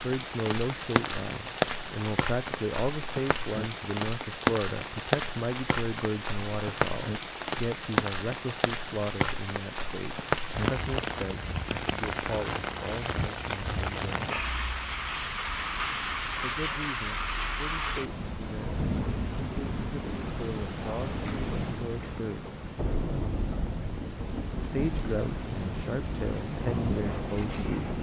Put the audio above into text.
Birds know no state laws, and while practically all the states run to the north of Florida, protect migratory birds and waterfowl, yet these are recklessly slaughtered in that state to such an extent as to be appalling to all sanctioning animal lovers. For good reason, certain states of the United States simply prohibit the killing of small and insectivorous birds. Sage grouse and sharp-tailed teddy bear close season.